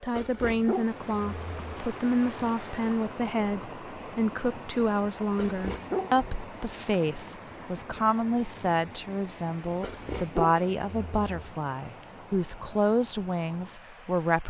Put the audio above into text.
Tie the brains in a cloth, put them in the saucepan with the head, and cook 2 hours longer. The face was commonly said to resemble the body of a butterfly, whose closed wings were represented